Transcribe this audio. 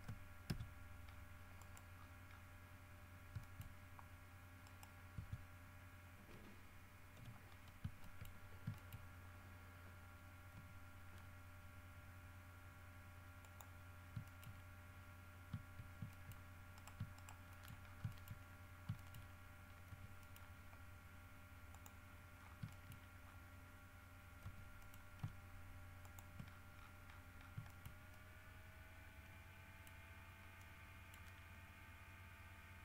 (no speech)